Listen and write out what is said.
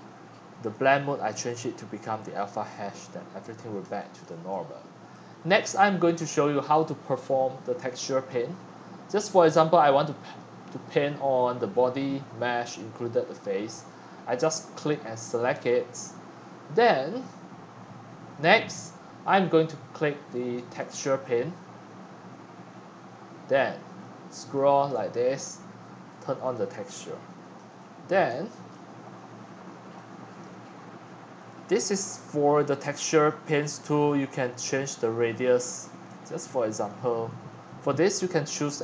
the blend mode, I change it to become the alpha hash, then everything will back to the normal. Next, I'm going to show you how to perform the texture paint. Just for example, I want to paint on the body mesh included the face. I just click and select it. Then, next, I'm going to click the texture paint. Then, scroll like this, turn on the texture. Then, this is for the texture paints tool. You can change the radius. Just for example, for this you can choose